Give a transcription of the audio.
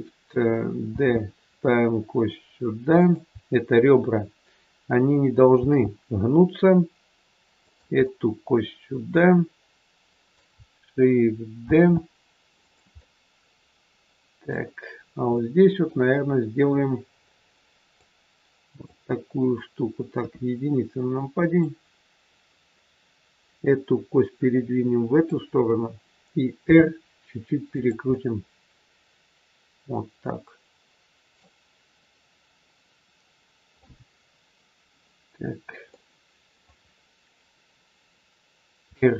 D ставим кость сюда. Это ребра. Они не должны гнуться. Эту кость сюда. Shift D. Так. А вот здесь вот, наверное, сделаем вот такую штуку. Так, единица нам падень. Эту кость передвинем в эту сторону. И R чуть-чуть перекрутим. Вот так. Так. R